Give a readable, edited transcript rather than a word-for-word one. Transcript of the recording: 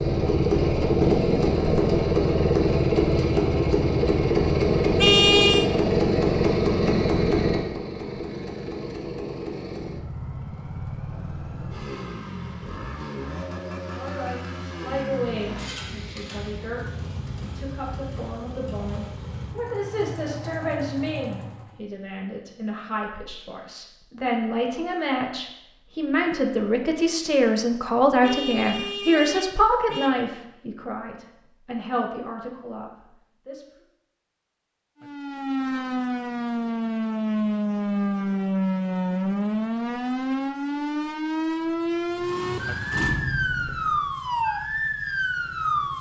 Alright, light away, Mr. Tubby Dirt. He took up the form of the boy. "What does this disturbance mean?" he demanded in a high-pitched voice. Then, lighting a match, he mounted the rickety stairs and called out again. "Here's his pocket knife!" he cried, and held the article up. This